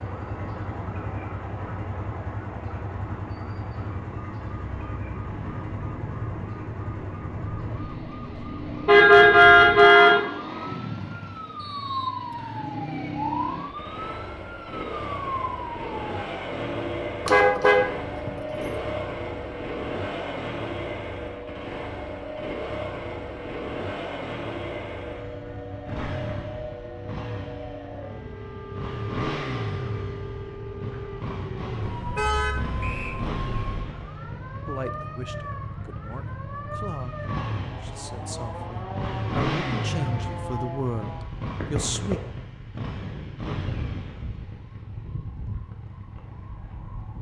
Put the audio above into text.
Politely wished him good morning. Claude, she said softly, I wouldn't change you for the world. You're sweet.